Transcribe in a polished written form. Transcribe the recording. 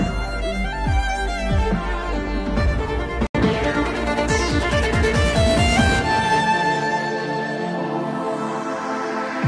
(no speech)